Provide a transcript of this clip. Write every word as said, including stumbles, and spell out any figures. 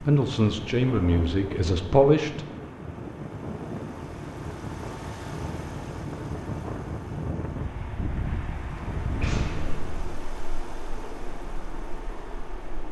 Mendelssohn's chamber music is as polished